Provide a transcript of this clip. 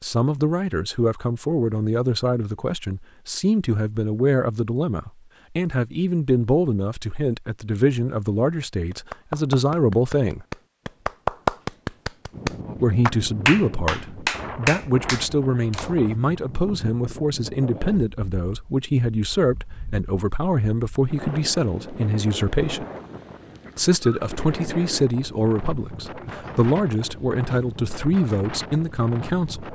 Some of the writers who have come forward on the other side of the question seem to have been aware of the dilemma, and have even been bold enough to hint at the division of the larger states as a desirable thing. Were he to subdue a part, that which would still remain free might oppose him with forces independent of those which he had usurped and overpower him before he could be settled in his usurpation. Consisted of 23 cities or republics. The largest were entitled to 3 votes in the Common Council,